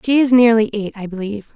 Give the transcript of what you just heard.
She is nearly 8, I believe.